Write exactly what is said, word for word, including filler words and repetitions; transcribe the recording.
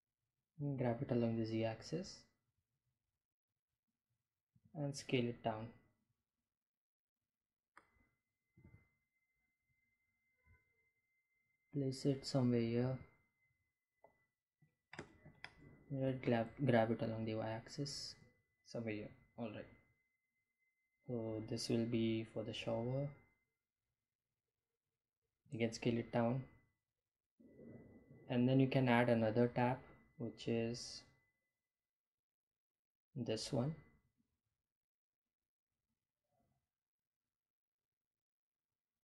grab it along the z-axis and scale it down. Place it somewhere here. Grab, grab it along the y-axis somewhere here. Alright, so this will be for the shower. You can scale it down, and then you can add another tab, which is this one.